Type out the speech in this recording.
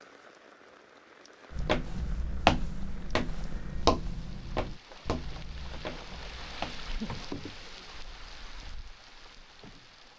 (no speech)